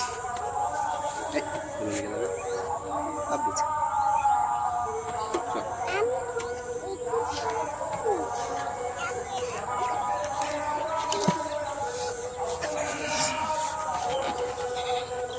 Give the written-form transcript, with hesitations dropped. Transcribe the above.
(no speech)